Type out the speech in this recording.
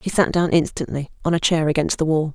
He sat down instantly, on a chair against the wall.